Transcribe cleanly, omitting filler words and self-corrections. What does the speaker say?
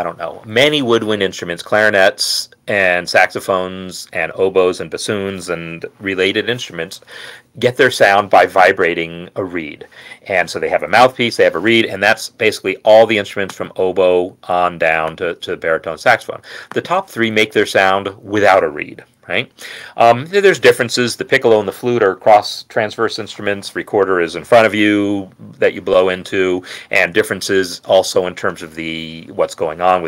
don't know, many woodwind instruments, clarinets and saxophones and oboes and bassoons and related instruments get their sound by vibrating a reed. And so they have a mouthpiece, they have a reed, and that's basically all the instruments from oboe on down to baritone saxophone. The top three make their sound without a reed. Right? There's differences. The piccolo and the flute are cross-transverse instruments. Recorder is in front of you that you blow into, and differences also in terms of what's going on with